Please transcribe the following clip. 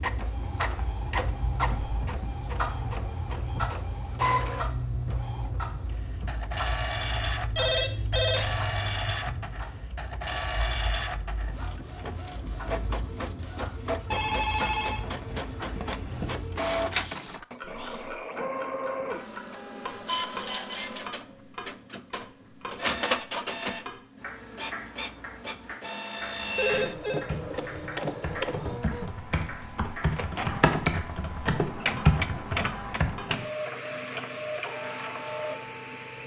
(no speech)